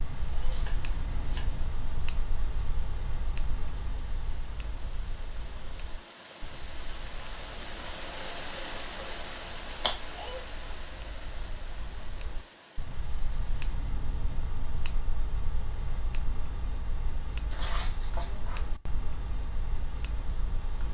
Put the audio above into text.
(no speech)